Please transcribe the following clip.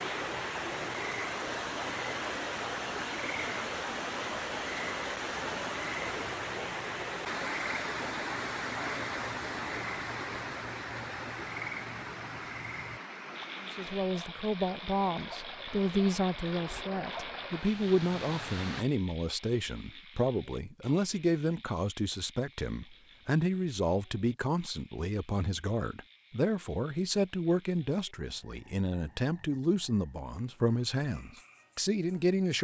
As well as the cobalt bombs, though these aren't the real threat. The people would not offer him any molestation, probably, unless he gave them cause to suspect him, and he resolved to be constantly upon his guard. Therefore he set to work industriously in an attempt to loosen the bonds from his hands. Succeed in getting ashore